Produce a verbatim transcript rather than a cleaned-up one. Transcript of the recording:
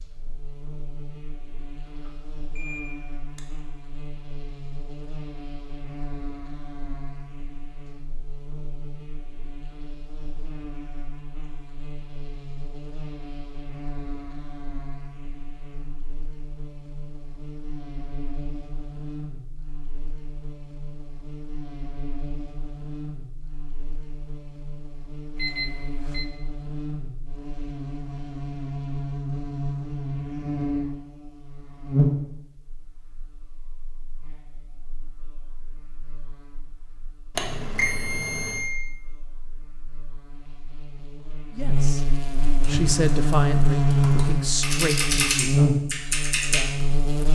Yes, she said defiantly, looking straight at Chico.